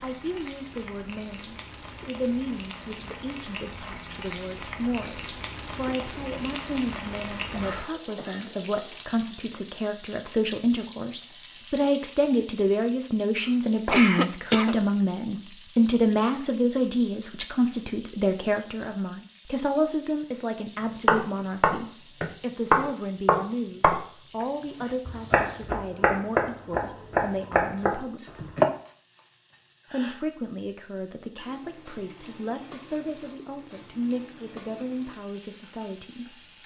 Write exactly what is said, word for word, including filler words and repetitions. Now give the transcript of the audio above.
I here use the word mares with the meaning which the ancients attached to the word mores, for I apply it not only to manners in the proper sense of what constitutes the character of social intercourse, but I extend it to the various notions and opinions current among men, and to the mass of those ideas which constitute their character of mind. Catholicism is like an absolute monarchy. If the sovereign be removed, all the other classes of society are more equal than they are in republics. Unfrequently occurred that the Catholic priest has left the service of the altar to mix with the governing powers of society,